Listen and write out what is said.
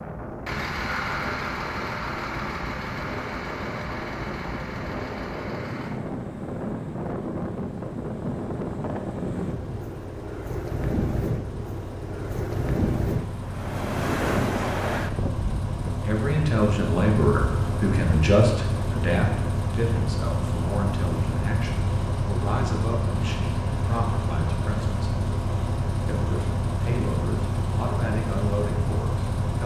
Every intelligent laborer who can adjust, adapt, and fit himself for more intelligent action will rise above the machine and profit by its presence. Builders, payloaders, automatic unloading ports,